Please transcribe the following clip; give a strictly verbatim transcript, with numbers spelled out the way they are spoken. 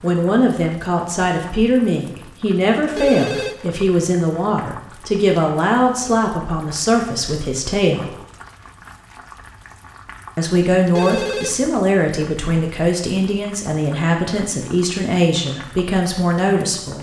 When one of them caught sight of Peter Mink, he never failed, if he was in the water, to give a loud slap upon the surface with his tail. As we go north, the similarity between the coast Indians and the inhabitants of Eastern Asia becomes more noticeable.